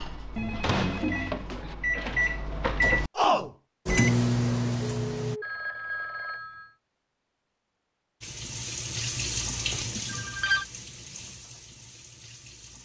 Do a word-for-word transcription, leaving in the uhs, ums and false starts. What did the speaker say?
Oh!